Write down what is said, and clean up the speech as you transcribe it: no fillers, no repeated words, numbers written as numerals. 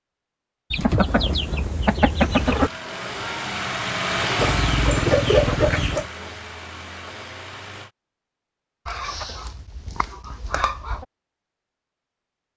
(no speech)